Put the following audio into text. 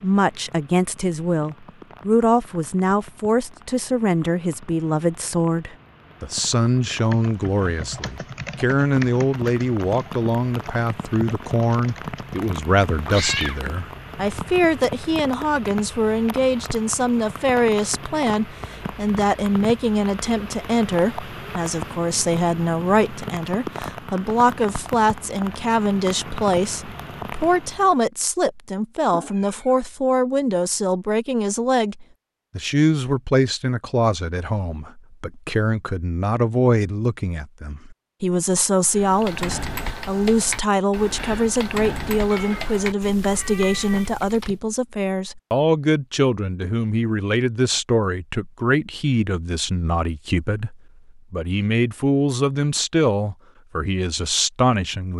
Much against his will, Rudolph was now forced to surrender his beloved sword. The sun shone gloriously. Karen and the old lady walked along the path through the corn. It was rather dusty there. I feared that he and Hoggins were engaged in some nefarious plan, and that in making an attempt to enter, as of course they had no right to enter, a block of flats in Cavendish Place, poor Talmot slipped and fell from the 4th floor windowsill, breaking his leg. The shoes were placed in a closet at home, but Karen could not avoid looking at them. He was a sociologist, a loose title which covers a great deal of inquisitive investigation into other people's affairs. All good children to whom he related this story took great heed of this naughty Cupid, but he made fools of them still, for he is astonishingly